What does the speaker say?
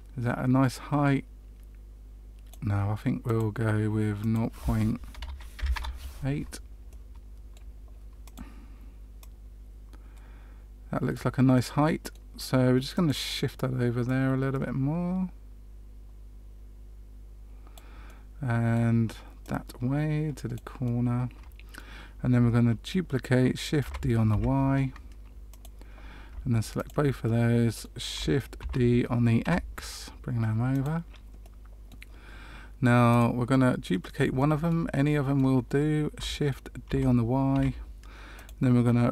Is that a nice height? No, I think we'll go with 0.8. That looks like a nice height. So we're just going to shift that over there a little bit more. And that way to the corner. And then we're going to duplicate, Shift D on the Y. And then select both of those, Shift D on the X, bring them over. Now we're going to duplicate one of them, any of them will do, Shift D on the Y. And then we're going to